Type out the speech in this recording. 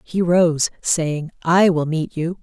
He rose, saying, "I will meet you."